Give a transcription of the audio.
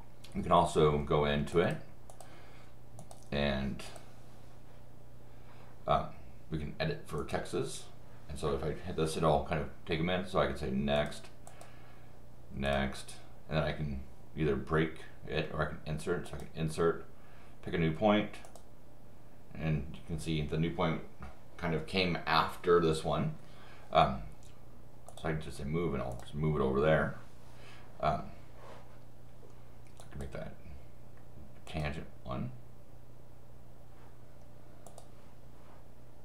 You can also go into it and we can edit vertexes. And so if I hit this, it'll kind of take a minute. So I can say next, next, and then I can either break it or I can insert. So I can insert, pick a new point, and you can see the new point kind of came after this one. So I can just say move, and I'll just move it over there. I can make that tangent one.